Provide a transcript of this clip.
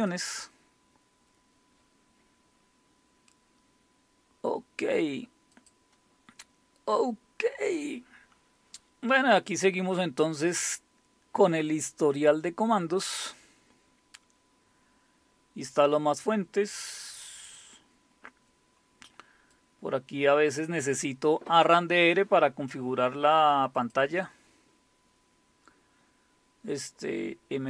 Ok. Bueno, aquí seguimos entonces con el historial de comandos. Instalo más fuentes. Por aquí a veces necesito ARRANDR para configurar la pantalla. M